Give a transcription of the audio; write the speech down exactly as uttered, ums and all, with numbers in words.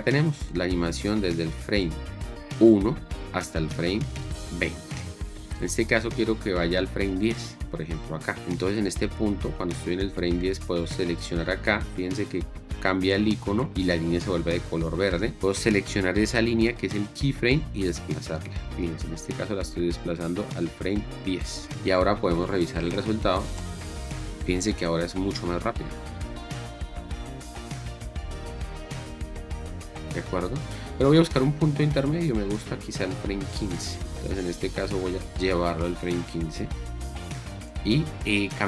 Tenemos la animación desde el frame uno hasta el frame veinte. En este caso quiero que vaya al frame diez, por ejemplo acá. Entonces en este punto, cuando estoy en el frame diez, puedo seleccionar acá. Fíjense que cambia el icono y la línea se vuelve de color verde. Puedo seleccionar esa línea que es el keyframe y desplazarla. Fíjense, en este caso la estoy desplazando al frame diez. Y ahora podemos revisar el resultado. Fíjense que ahora es mucho más rápido. ¿De acuerdo? Pero voy a buscar un punto intermedio. Me gusta quizá el frame quince. Entonces en este caso voy a llevarlo al frame quince y eh,